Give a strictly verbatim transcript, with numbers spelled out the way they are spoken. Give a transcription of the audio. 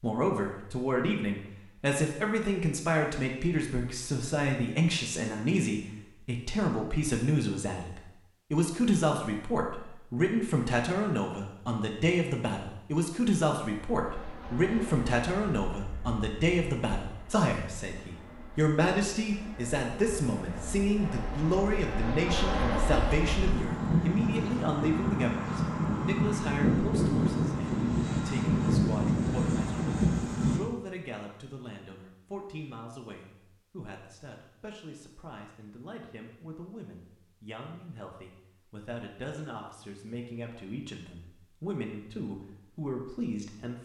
Moreover, toward evening, as if everything conspired to make Petersburg society anxious and uneasy, a terrible piece of news was added. It was Kutuzov's report, written from Tataronova on the day of the battle. It was Kutuzov's report, written from Tataronova on the day of the battle. Sire, said he, your Majesty is at this moment singing the glory of the nation and the salvation of Europe. Immediately on leaving the governor's, Nicholas hired post horses and, taking the squadron organizer, drove at a gallop to the landowner fourteen miles away, who had the stud. Especially surprised and delighted him were the women, young and healthy, without a dozen officers making up to each of them. Women, too, who were pleased and